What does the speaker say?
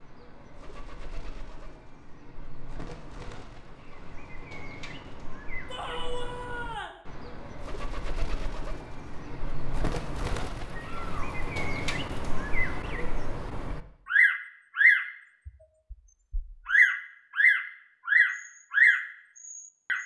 (no speech)